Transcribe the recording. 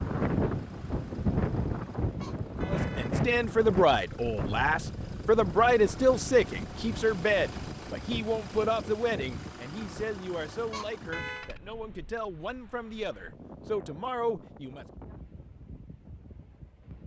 And stand for the bride, old lass, for the bride is still sick and keeps her bed. But he won't put off the wedding, and he says you are so like her that no one could tell one from the other. So tomorrow you must